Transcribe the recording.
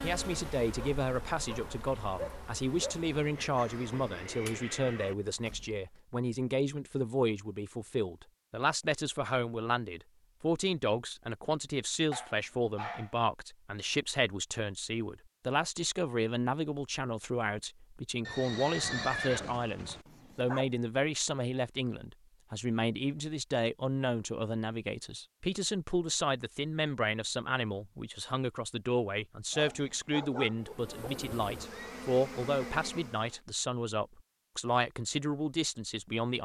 He asked me today to give her a passage up to Godhavn, as he wished to leave her in charge of his mother until his return there with us next year, when his engagement for the voyage would be fulfilled. The last letters for home were landed. 14 dogs and a quantity of seal's flesh for them embarked, and the ship's head was turned seaward. The last discovery of a navigable channel throughout, between Cornwallis and Bathurst Islands, though made in the very summer he left England, has remained even to this day unknown to other navigators. Peterson pulled aside the thin membrane of some animal which was hung across the doorway and served to exclude the wind but admitted light, for, although past midnight the sun was up, lie at considerable distances beyond the